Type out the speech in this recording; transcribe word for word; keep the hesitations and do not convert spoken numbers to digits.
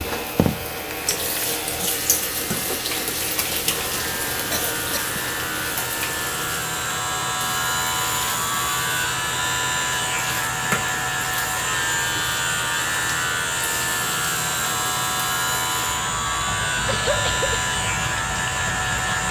(no speech)